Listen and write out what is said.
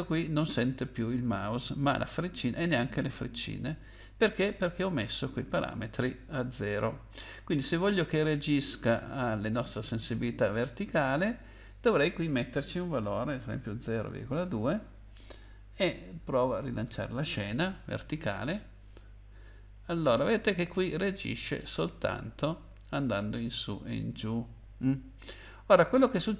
qui non sente più il mouse, ma la freccina e neanche le freccine. Perché? Perché ho messo quei parametri a 0. Quindi se voglio che reagisca alle nostre sensibilità verticale, dovrei qui metterci un valore, ad esempio 0,2, e provo a rilanciare la scena verticale. Allora vedete che qui reagisce soltanto andando in su e in giù. Ora quello che succede